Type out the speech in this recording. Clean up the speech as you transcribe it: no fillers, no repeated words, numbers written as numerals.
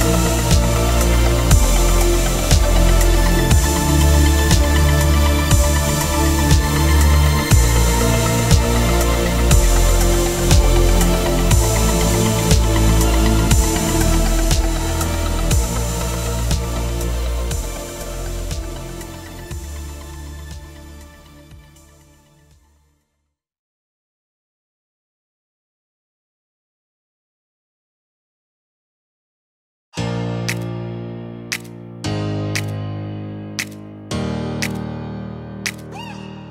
(no speech)